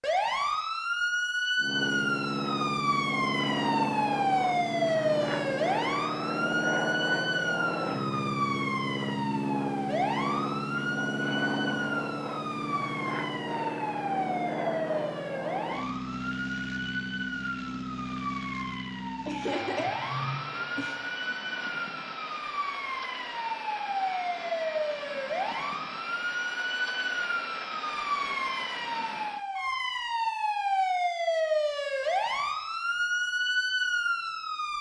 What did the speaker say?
(no speech)